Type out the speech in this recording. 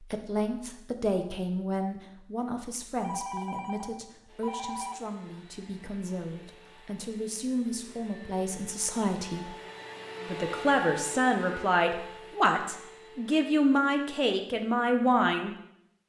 At length the day came when, one of his friends being admitted, urged him strongly to be consoled, and to resume his former place in society. But the clever son replied, "What? Give you my cake and my wine?